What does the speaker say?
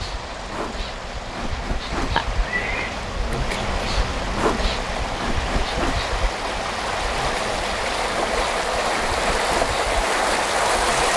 (no speech)